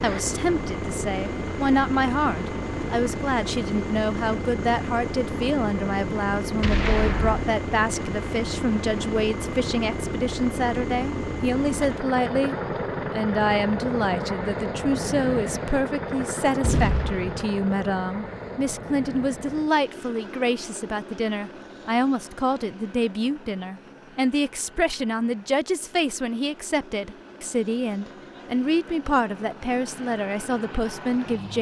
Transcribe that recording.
I was tempted to say, why not my heart? I was glad she didn't know how good that heart did feel under my blouse when the boy brought that basket of fish from Judge Wade's fishing expedition Saturday. He only said politely, "And I am delighted that the trousseau is perfectly satisfactory to you, madame." Miss Clinton was delightfully gracious about the dinner. I almost called it the debut dinner. And the expression on the judge's face when he accepted, City and read me part of that Paris letter I saw the postman give